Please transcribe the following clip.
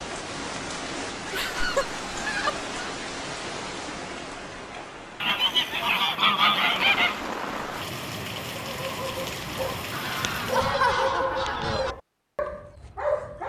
(no speech)